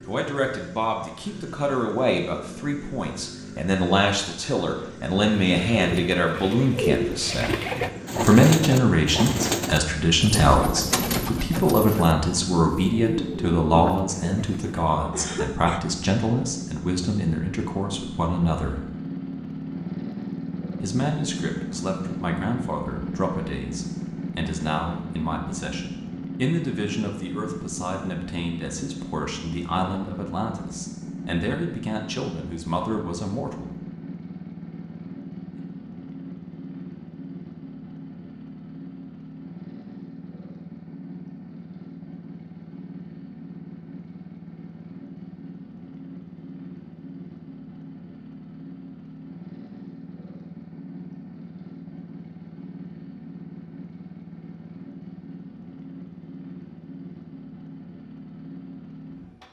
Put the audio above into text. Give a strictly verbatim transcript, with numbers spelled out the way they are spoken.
So I directed Bob to keep the cutter away about three points and then lash the tiller and lend me a hand to get our balloon canvas set. For many generations, as tradition tells, the people of Atlantis were obedient to the laws and to the gods and practiced gentleness and wisdom in their intercourse with one another. His manuscript was left with my grandfather, Dropides, and is now in my possession. In the division of the earth, Poseidon obtained as his portion the island of Atlantis, and there he begat children whose mother was immortal.